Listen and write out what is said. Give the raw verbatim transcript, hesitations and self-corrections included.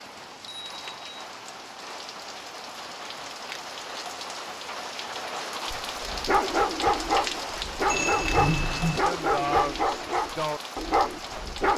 Good dog. Don't.